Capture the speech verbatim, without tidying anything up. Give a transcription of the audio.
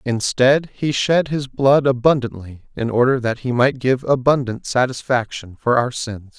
Instead, he shed his blood abundantly in order that he might give abundant satisfaction for our sins.